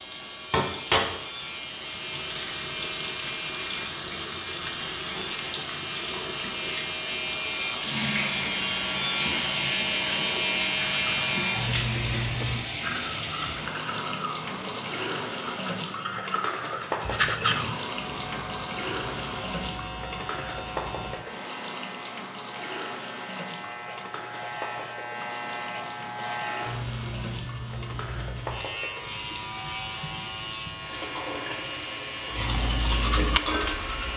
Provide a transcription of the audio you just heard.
(no speech)